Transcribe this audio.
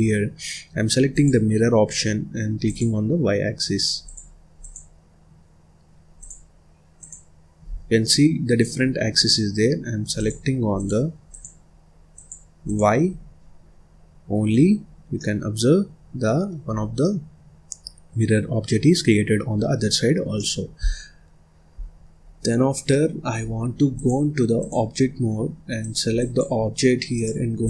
Here I'm selecting the mirror option and clicking on the y-axis. You can see the different axis is there. I'm selecting on the y only. You can observe the one of the mirror object is created on the other side also. Then after I want to go into the object mode and select the object here and go